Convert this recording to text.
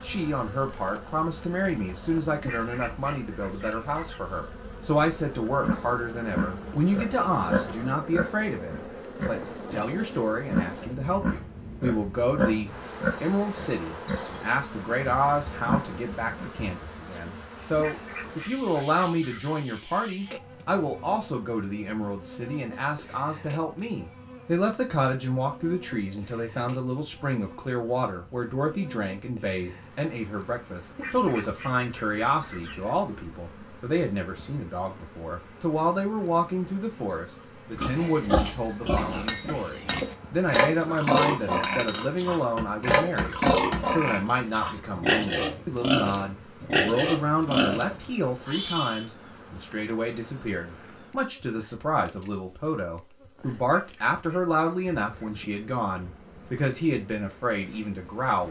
She, on her part, promised to marry me as soon as I could earn enough money to build a better house for her. So I set to work harder than ever. When you get to Oz, do not be afraid of him, but tell your story and ask him to help you. We will go to the Emerald City and ask the Great Oz how to get back to Kansas again. So, if you will allow me to join your party, I will also go to the Emerald City and ask Oz to help me. They left the cottage and walked through the trees until they found a little spring of clear water where Dorothy drank and bathed and ate her breakfast. Toto was a fine curiosity to all the people, for they had never seen a dog before. So while they were walking through the forest, the Tin Woodman told the following story. Then I made up my mind that instead of living alone, I would marry, so that I might not become lonely. The little nod whirled around on her left heel 3 times and straightway disappeared, much to the surprise of little Toto, who barked after her loudly enough when she had gone, because he had been afraid even to growl